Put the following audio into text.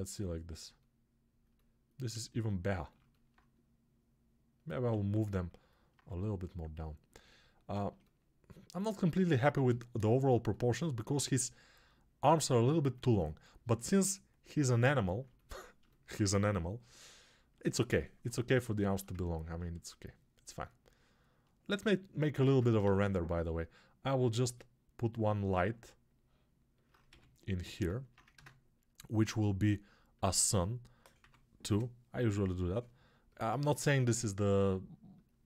Let's see like this. This is even better. Maybe I will move them a little bit more down. I'm not completely happy with the overall proportions because his arms are a little bit too long. But since he's an animal, it's okay. It's okay for the arms to be long. I mean, it's okay. It's fine. Let's make a little bit of a render, by the way. I will just put one light in here, which will be a sun too. I usually do that. I'm not saying this is the